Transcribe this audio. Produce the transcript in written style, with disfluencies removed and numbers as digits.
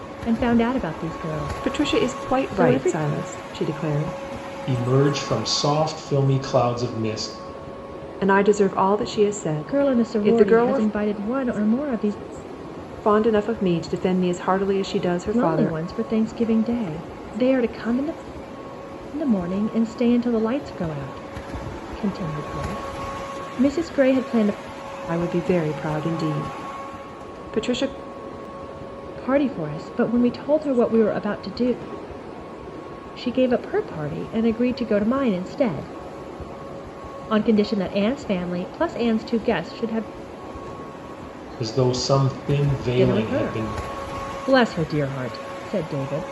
and found out about these girls. Patricia is quite right, Silas, she declared. Emerge from soft, filmy clouds of mist. And I deserve all that she has said. Girl in the sorority has invited one or more of these fond enough of me to defend me as heartily as she does her father. Ones for Thanksgiving Day. They are to come in the morning and stay until the lights go out, continued Grace. Mrs. Gray had planned I would be very proud indeed. Patricia party for us, but when we told her what we were about to do, she gave up her party and agreed to go to mine instead, on condition that Anne's family plus Anne's 2 guests should have as though some thin veiling had been... Bless her dear heart, said David.